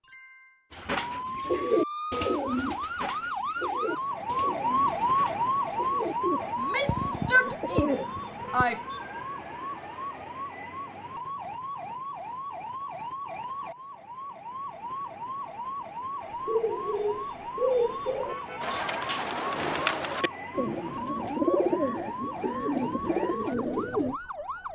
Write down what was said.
Mr. Penis,